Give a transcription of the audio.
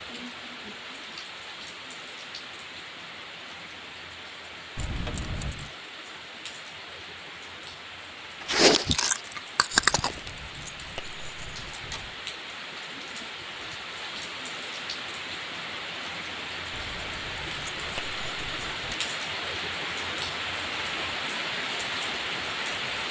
(no speech)